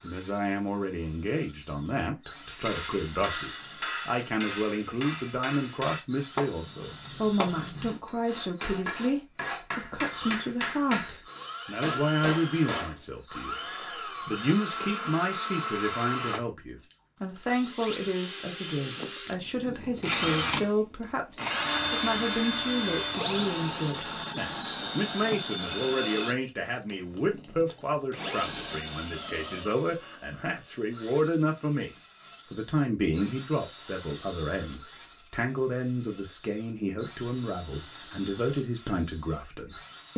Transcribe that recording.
And as I am already engaged on that, to try to clear Darcy, I can as well include the diamond-crossed mystery also. Oh, Mama, don't cry so pitifully. It cuts me to the heart. That is why I revealed myself to you. But you must keep my secret if I am to help you. I'm thankful it is as it is. I should have hesitated, though perhaps it might have been too late to do any good. Miss Mason has already arranged to have me whip her father's trout stream when this case is over, and that's reward enough for me. For the time being, he dropped several other ends, tangled ends of the skein he hoped to unravel, and devoted his time to Grafton.